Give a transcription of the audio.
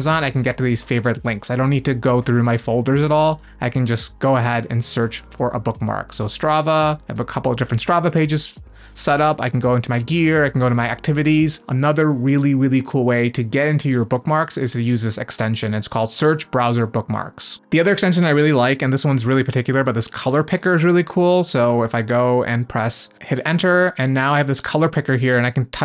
I can get to these favorite links. I don't need to go through my folders at all. I can just go ahead and search for a bookmark. So Strava, I have a couple of different Strava pages set up. I can go into my gear, I can go to my activities. Another really cool way to get into your bookmarks is to use this extension. It's called Search Browser Bookmarks. The other extension I really like, and this one's really particular, but this color picker is really cool. So if I go and hit enter, and now I have this color picker here, and I can